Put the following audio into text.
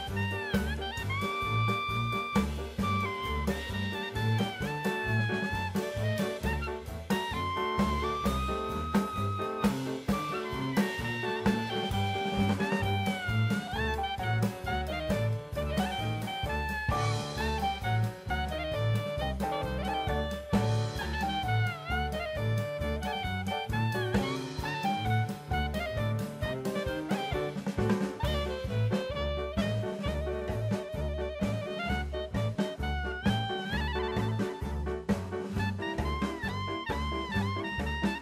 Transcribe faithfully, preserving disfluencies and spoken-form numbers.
(no speech)